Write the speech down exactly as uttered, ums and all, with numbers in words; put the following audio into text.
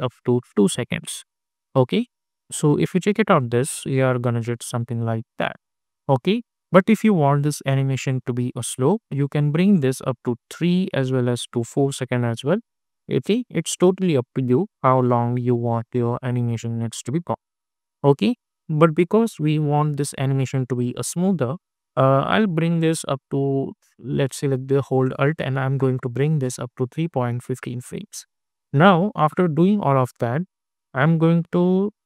up to two seconds. Okay, so if you check it out this, you are gonna get something like that. Okay, but if you want this animation to be a slow, you can bring this up to three as well as to four seconds as well. Okay, it's totally up to you how long you want your animation needs to be pop. Okay, but because we want this animation to be a smoother, uh, I'll bring this up to, let's select the hold alt and I'm going to bring this up to three point one five frames. Now after doing all of that, I'm going to